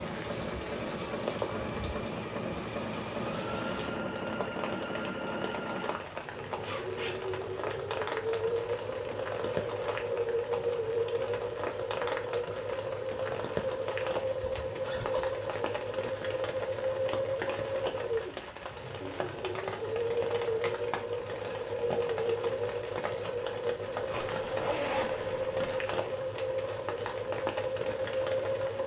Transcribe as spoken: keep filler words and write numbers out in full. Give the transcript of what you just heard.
(no speech)